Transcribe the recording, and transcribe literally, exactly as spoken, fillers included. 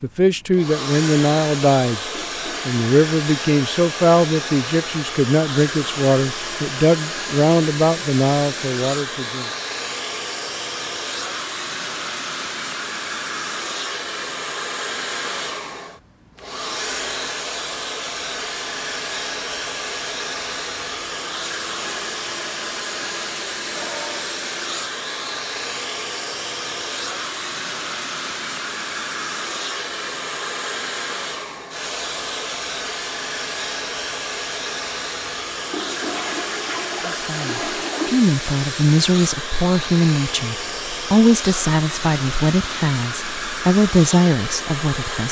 The fish, too, that were in the Nile died, and the river became so foul that the Egyptians could not drink its water, but dug round about the Nile for water to drink. Haman thought of the miseries of poor human nature, always dissatisfied with what it has, ever desirous of what it has